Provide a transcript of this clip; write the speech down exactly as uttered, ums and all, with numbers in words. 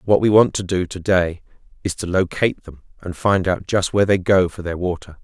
What we want to do today is to locate them and find out just where they go for their water.